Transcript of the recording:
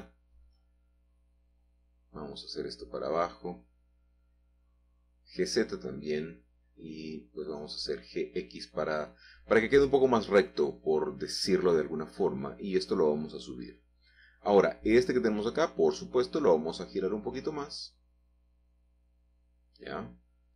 Vamos a hacer esto para abajo. GZ también. Y pues vamos a hacer GX para que quede un poco más recto, por decirlo de alguna forma. Y esto lo vamos a subir. Ahora, este que tenemos acá, por supuesto, lo vamos a girar un poquito más. ¿Ya?